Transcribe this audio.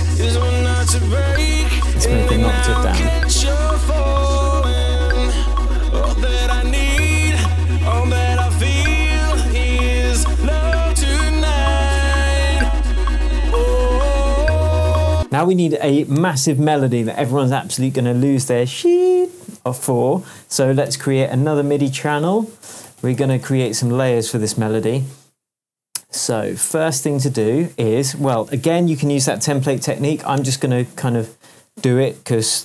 Smoothly knocked it down. Now we need a massive melody that everyone's absolutely going to lose their shit for. So let's create another MIDI channel. We're going to create some layers for this melody. So first thing to do is, well, again, you can use that template technique. I'm just going to kind of do it because